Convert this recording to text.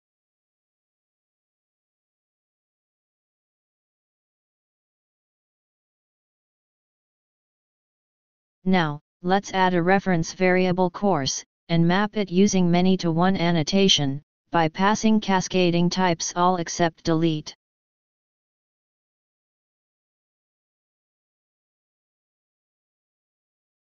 Now, let's add a reference variable course, and map it using many-to-one annotation, by passing cascading types all except delete.